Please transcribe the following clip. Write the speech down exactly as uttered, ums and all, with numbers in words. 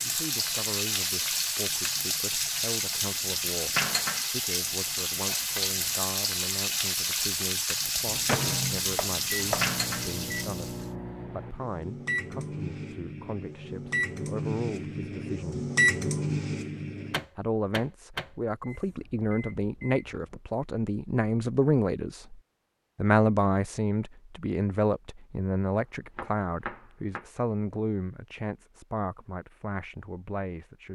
Key discoveries of this awkward secret held a council of war. Vickers was for at once calling guard and announcing to the prisoners that the plot, whatever it might be, had been discovered. But Pine, accustomed to convict ships, overruled his decision. At all events, we are completely ignorant of the nature of the plot and the names of the ringleaders. The Malabar seemed to be enveloped in an electric cloud, whose sullen gloom a chance spark might flash into a blaze that should